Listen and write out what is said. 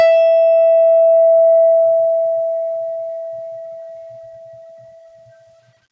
(no speech)